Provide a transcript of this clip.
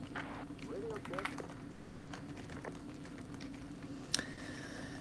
(no speech)